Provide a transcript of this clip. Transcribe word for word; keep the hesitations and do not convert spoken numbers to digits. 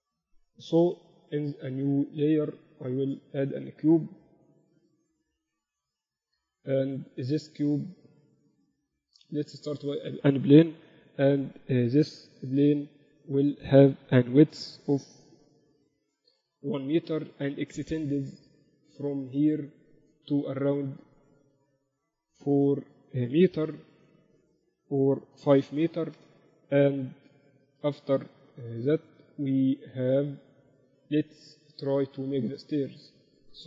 So in a new layer I will add a cube, and this cube, let's start by an plane, and uh, this plane will have a width of one meter and extended from here to around four uh, meter or five meter, and after uh, that we have, let's try to make the stairs.